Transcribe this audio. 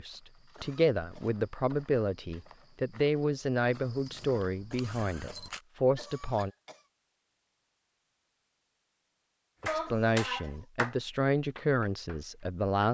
together with the probability that there was a neighborhood story behind it, forced upon explanation of the strange occurrences of the last